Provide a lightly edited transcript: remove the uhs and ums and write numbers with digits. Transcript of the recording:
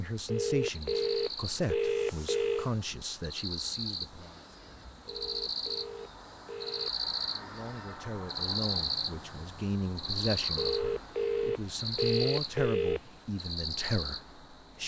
her sensations, Cosette was conscious that she was seized upon no longer terror alone which was gaining possession of her. It was something more terrible even than terror.